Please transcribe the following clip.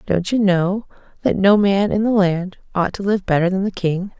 Don't you know that no man in the land ought to live better than the king?